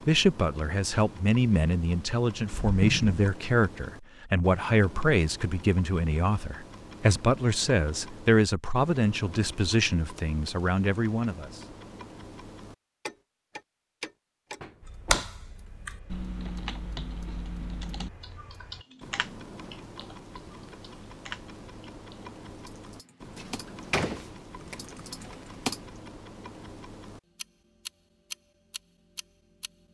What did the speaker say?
Bishop Butler has helped many men in the intelligent formation of their character, and what higher praise could be given to any author? As Butler says, there is a providential disposition of things around every one of us.